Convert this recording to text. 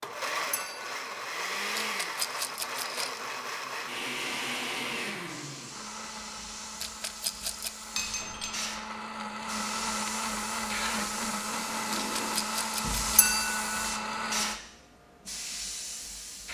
(no speech)